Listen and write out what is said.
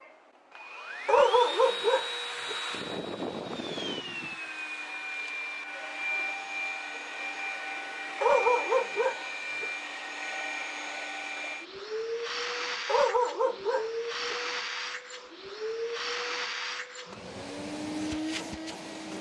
(no speech)